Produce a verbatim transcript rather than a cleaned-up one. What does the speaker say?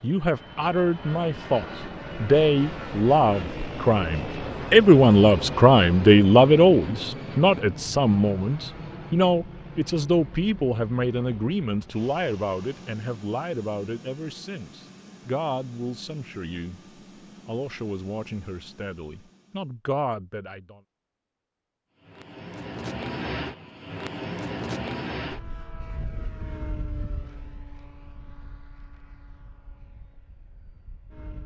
You have uttered my thoughts. They love crime. Everyone loves crime. They love it always, not at some moments. You know, it's as though people have made an agreement to lie about it and have lied about it ever since. God will censure you. Alosha was watching her steadily. Not God that I don't...